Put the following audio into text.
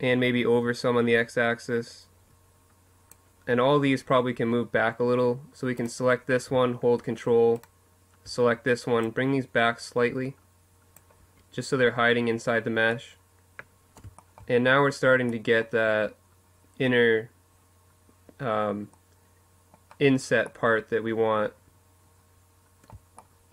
and maybe over some on the x-axis. And all these probably can move back a little, so we can select this one, hold Control, select this one, bring these back slightly, just so they're hiding inside the mesh. And now we're starting to get that inner inset part that we want.